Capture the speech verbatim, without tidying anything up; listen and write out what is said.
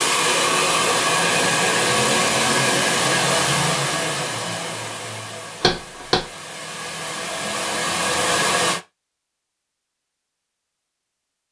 (no speech)